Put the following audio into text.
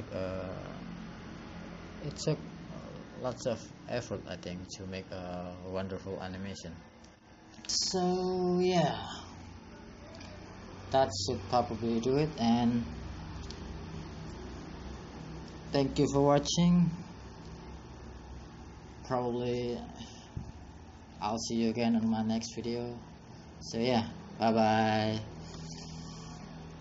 it took lots of effort, I think, to make a wonderful animation. So yeah, that should probably do it, and thank you for watching. Probably I'll see you again on my next video. So yeah, bye bye.